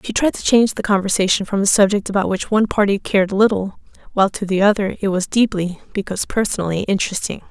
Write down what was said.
He tried to change the conversation from a subject about which one party cared little, while to the other it was deeply, because personally, interesting.